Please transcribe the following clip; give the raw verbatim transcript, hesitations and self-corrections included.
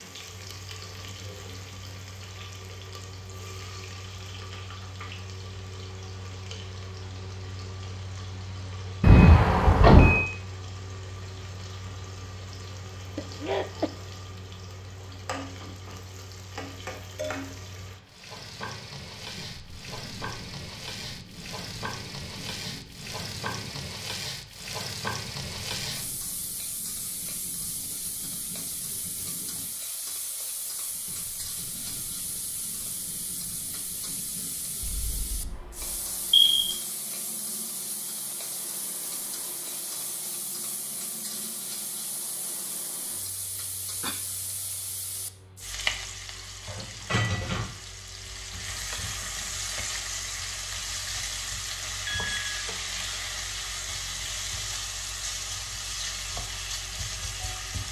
(no speech)